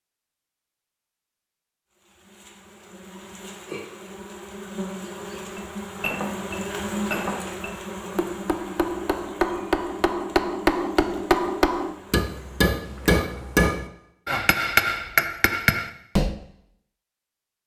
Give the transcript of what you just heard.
(no speech)